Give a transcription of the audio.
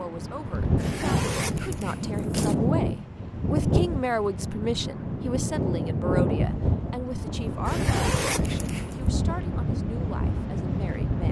war was over, Thalwin could not tear himself away. With King Merowig's permission, he was settling in Barodia, and with the Chief Archive's permission, he was starting on his new life as a married man.